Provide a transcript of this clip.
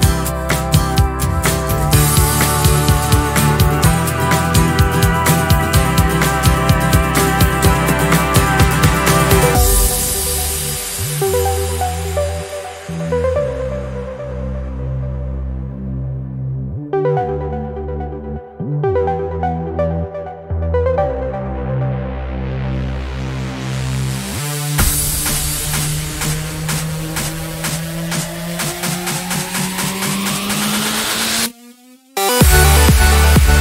(no speech)